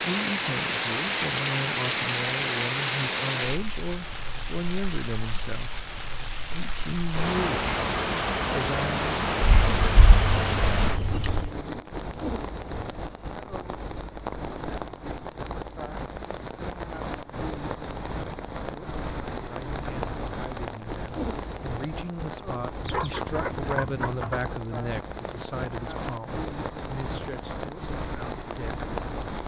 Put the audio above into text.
Who do you think deserves that a man ought to marry a woman his own age, or one younger than himself? 18 years, as I understand it. Frightened animal guided him now, and reaching the spot he struck the rabbit on the back of the neck with the side of his palm, and it stretched itself out dead.